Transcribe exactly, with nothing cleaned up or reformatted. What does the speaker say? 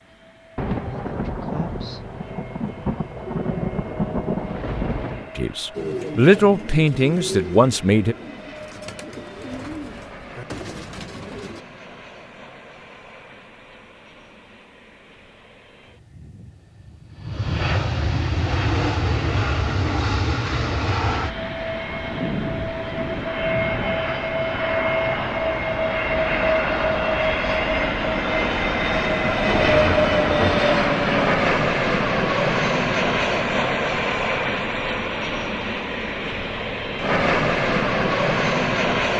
Little paintings that once made it.